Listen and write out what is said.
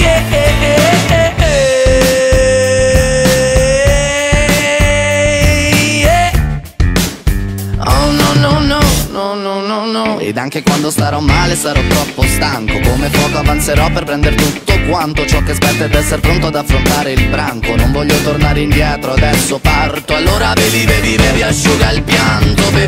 Ed anche quando starò male sarò troppo stanco, come fuoco avanzerò per prendere tutto quanto. Ciò che aspetta ed essere pronto ad affrontare il branco. Non voglio tornare indietro, adesso parto. Allora bevi, asciuga il pianto.